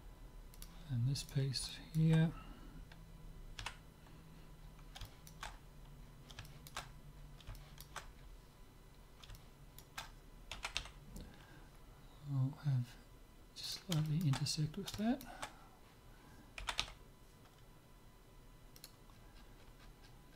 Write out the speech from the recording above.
and this piece here. I'll have just slightly intersect with that.